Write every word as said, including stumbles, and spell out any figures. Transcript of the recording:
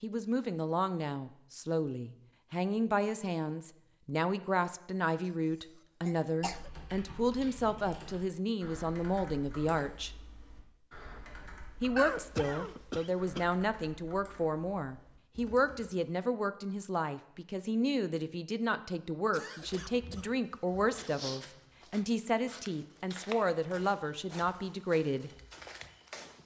He was moving along now, slowly, hanging by his hands. Now he grasped an ivy root, another, and pulled himself up till his knee was on the moulding of the arch. He worked still, though there was now nothing to work for more. He worked as he had never worked in his life, because he knew that if he did not take to work he should take to drink or worse devils, and he set his teeth and swore that her lover should not be degraded.